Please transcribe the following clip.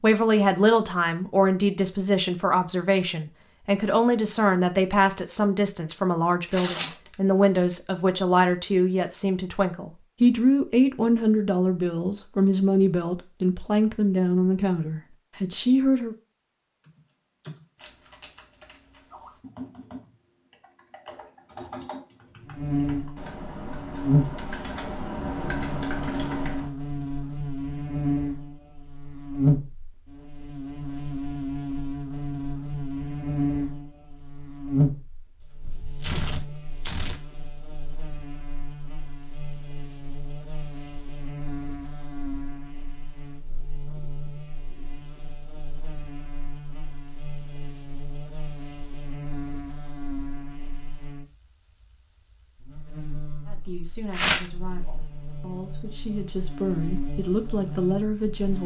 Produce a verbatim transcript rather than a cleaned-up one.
Waverley had little time, or indeed disposition, for observation, and could only discern that they passed at some distance from a large building, in the windows of which a light or two yet seemed to twinkle. He drew eight one-hundred dollar bills from his money belt and planked them down on the counter. Had she heard her... soon after his arrival, balls which she had just burned, it looked like the letter of a gentleman.